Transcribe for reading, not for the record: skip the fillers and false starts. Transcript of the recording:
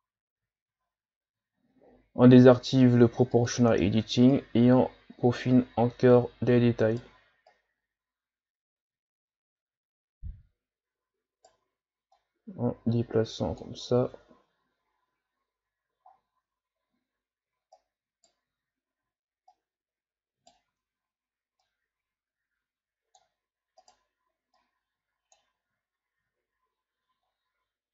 On désactive le Proportional Editing et on peaufine encore les détails. En déplaçant comme ça.